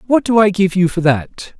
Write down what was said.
What do I give you for that?